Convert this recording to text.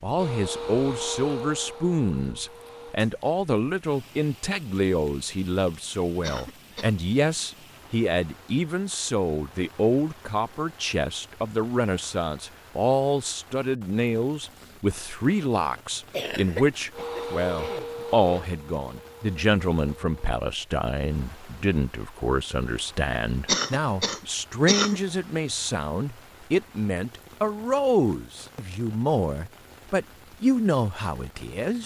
all his old silver spoons, and all the little intaglios he loved so well. And yes, he had even sold the old copper chest of the Renaissance, all studded nails with 3 locks, in which, well, all had gone. The gentleman from Palestine didn't, of course, understand. Now, strange as it may sound, it meant a rose. You more, but you know how it is.